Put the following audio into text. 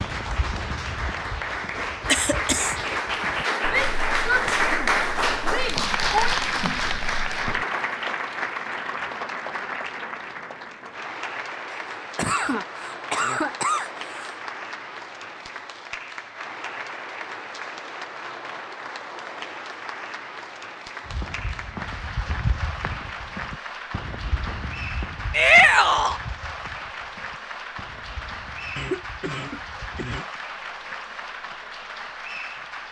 (no speech)